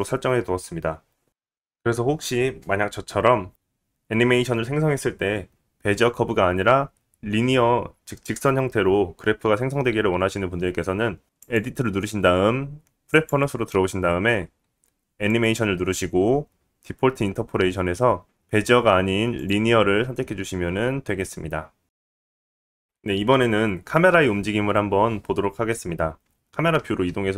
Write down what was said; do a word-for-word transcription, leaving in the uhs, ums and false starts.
설정해 두었습니다. 그래서 혹시 만약 저처럼 애니메이션을 생성했을 때 베지어 커브가 아니라 리니어, 즉 직선 형태로 그래프가 생성되기를 원하시는 분들께서는 에디트를 누르신 다음 프레퍼런스로 들어오신 다음에 애니메이션을 누르시고 디폴트 인터폴레이션에서 베지어가 아닌 리니어를 선택해 주시면 되겠습니다. 네, 이번에는 카메라의 움직임을 한번 보도록 하겠습니다. 카메라 뷰로 이동해서